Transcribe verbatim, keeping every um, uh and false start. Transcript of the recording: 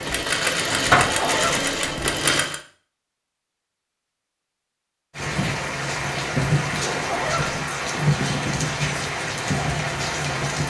(no speech)